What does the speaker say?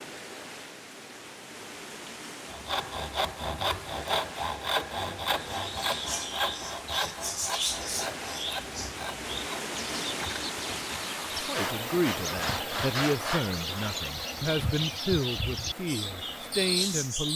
Agree to that, but he affirmed nothing, has been filled with fear, stained and polluted.